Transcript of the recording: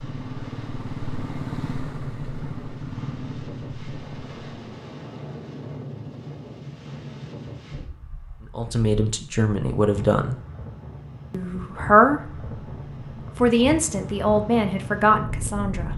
Ultimatum to Germany would have done. Her? For the instant, the old man had forgotten Cassandra.